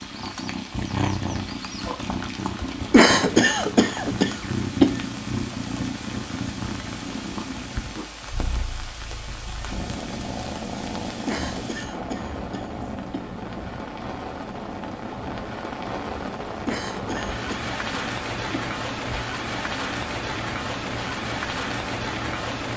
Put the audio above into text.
(no speech)